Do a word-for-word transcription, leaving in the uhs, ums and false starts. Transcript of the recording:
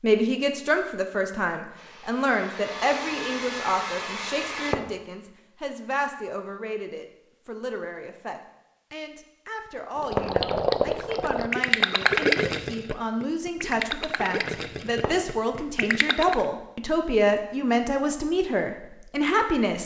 Maybe he gets drunk for the first time and learns that every English author from Shakespeare to Dickens has vastly overrated it for literary effect. And after all, you know, I keep on reminding you and you keep on losing touch with the fact that this world contains your double. Utopia, you meant I was to meet her. In happiness,